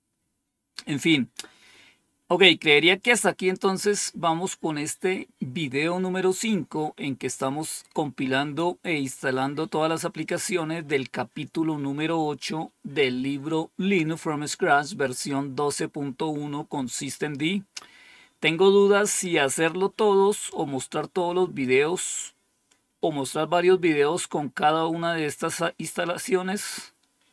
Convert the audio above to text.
En fin. Ok, creería que hasta aquí entonces vamos con este video número 5 en que estamos compilando e instalando todas las aplicaciones del capítulo número 8 del libro Linux from Scratch versión 12.1 con systemd. Tengo dudas si hacerlo todos o mostrar todos los videos o mostrar varios videos con cada una de estas instalaciones.